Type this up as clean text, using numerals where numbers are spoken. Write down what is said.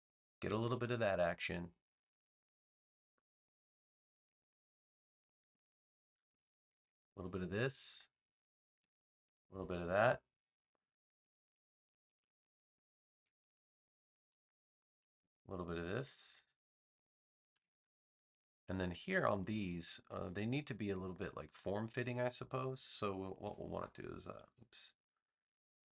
Get a little bit of that action. A little bit of this. A little bit of that. A little bit of this. And then here on these, they need to be a little bit like form-fitting, I suppose. So what we'll want to do is, oops.